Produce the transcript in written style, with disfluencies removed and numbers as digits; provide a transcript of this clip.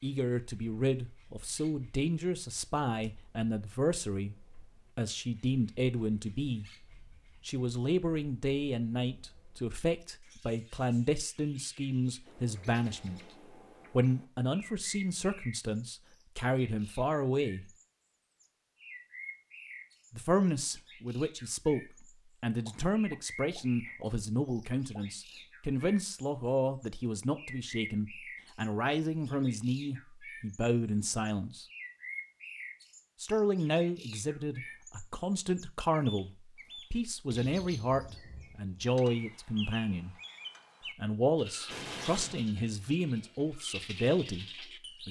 eager to be rid of so dangerous a spy and adversary as she deemed Edwin to be, she was labouring day and night to effect by clandestine schemes his banishment, when an unforeseen circumstance carried him far away. The firmness with which he spoke, and the determined expression of his noble countenance, convinced Loch Awe that he was not to be shaken, and rising from his knee, he bowed in silence. Stirling now exhibited a constant carnival. Peace was in every heart, and joy its companion. And Wallace, trusting his vehement oaths of fidelity,